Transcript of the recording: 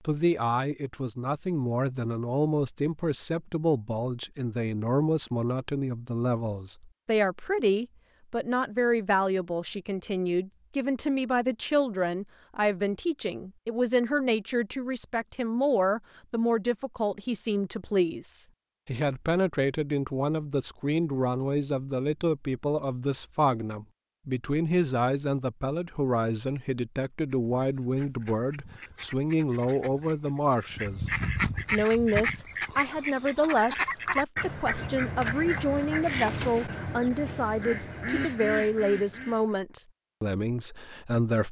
To the eye, it was nothing more than an almost imperceptible bulge in the enormous monotony of the levels. They are pretty, but not very valuable, she continued, given to me by the children I have been teaching. It was in her nature to respect him more, the more difficult he seemed to please. He had penetrated into one of the screened runways of the little people of the Sphagna. Between his eyes and the pallid horizon he detected a wide-winged bird swinging low over the marshes. Knowing this, I had nevertheless left the question of rejoining the vessel undecided to the very latest moment. Lemmings and their